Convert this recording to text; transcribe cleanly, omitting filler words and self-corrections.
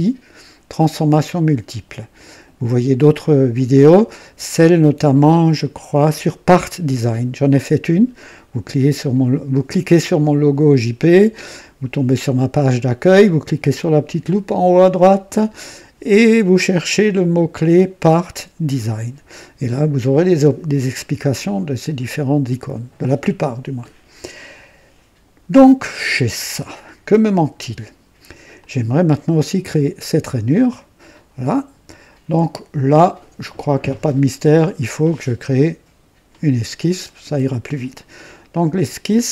transformation multiple. Vous voyez d'autres vidéos, celle notamment, je crois, sur Part Design. J'en ai fait une. Vous cliquez sur mon logo JP, vous tombez sur ma page d'accueil, vous cliquez sur la petite loupe en haut à droite et vous cherchez le mot-clé Part Design. Et là, vous aurez des explications de ces différentes icônes, de la plupart du moins. Donc, j'ai ça. Que me manque-t-il? J'aimerais maintenant aussi créer cette rainure. Voilà. Donc là, je crois qu'il n'y a pas de mystère, il faut que je crée une esquisse, ça ira plus vite. Donc l'esquisse,